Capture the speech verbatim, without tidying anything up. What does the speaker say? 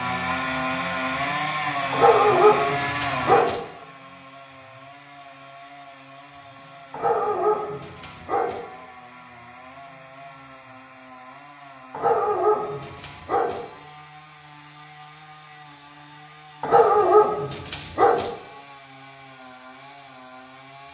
(no speech)